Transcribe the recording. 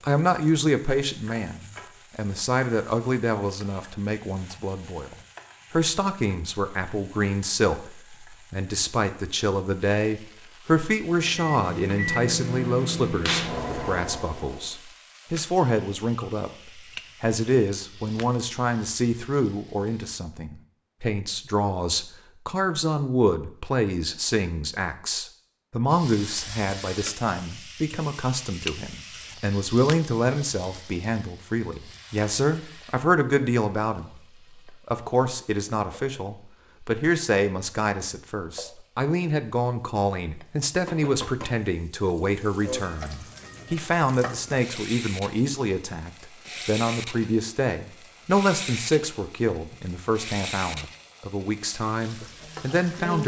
I am not usually a patient man, and the sight of that ugly devil is enough to make one's blood boil. Her stockings were apple-green silk, and despite the chill of the day, her feet were shod in enticingly low slippers with brass buckles. His forehead was wrinkled up, as it is when one is trying to see through or into something. Paints, draws, carves on wood, plays, sings, acts. The mongoose had by this time become accustomed to him, and was willing to let himself be handled freely. "Yes, sir, I've heard a good deal about him. Of course it is not official, but hearsay must guide us at first." Eileen had gone calling, and Stephanie was pretending to await her return. He found that the snakes were even more easily attacked than on the previous day. No less than 6 were killed in the first half hour of a week's time, and then found